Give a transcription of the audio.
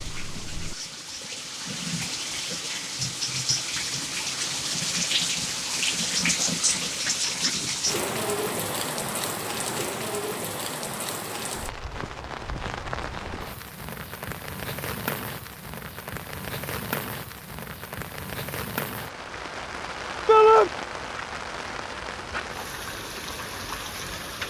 Philip!